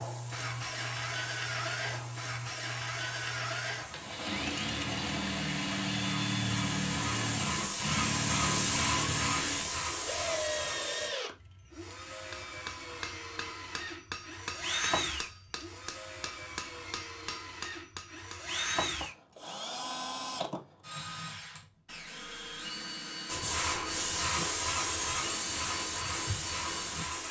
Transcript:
(no speech)